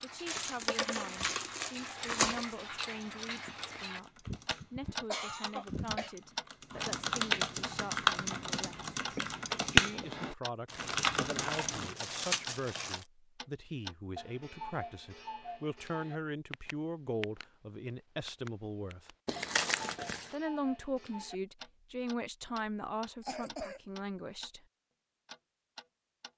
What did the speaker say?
The chief traveller's mind seems to be a number of strange weeds that spring up, nettles that are never planted, but that sting is too sharp for nevertheless. He is the product of an alchemy of such virtue that he who is able to practice it will turn her into pure gold of inestimable worth. Then a long talk ensued, during which time the art of trunk packing languished.